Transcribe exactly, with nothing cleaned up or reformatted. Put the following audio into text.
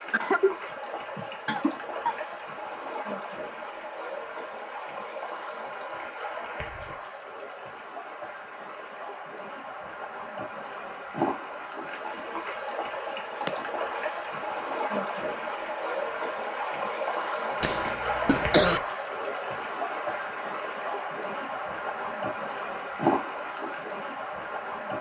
(no speech)